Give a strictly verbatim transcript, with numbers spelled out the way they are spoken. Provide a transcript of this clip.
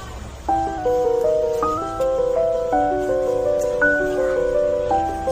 (no speech)